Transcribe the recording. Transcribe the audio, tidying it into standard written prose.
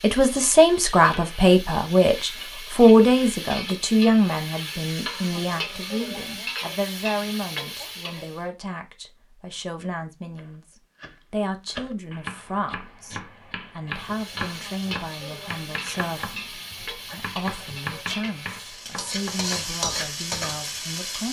It was the same scrap of paper which, 4 days ago, the two young men had been in the act of reading at the very moment when they were attacked by Chauvelin's minions. They are children of France, and have been trained by your humble servant, and offer you a chance of saving your brother you love from the